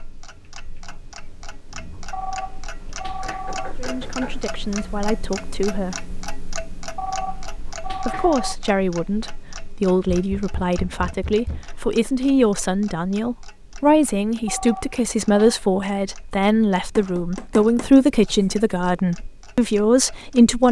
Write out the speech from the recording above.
Strange contradictions while I talked to her. Of course, Jerry wouldn't, the old lady replied emphatically, for isn't he your son Daniel? Rising, he stooped to kiss his mother's forehead, then left the room, going through the kitchen to the garden. Of yours, into one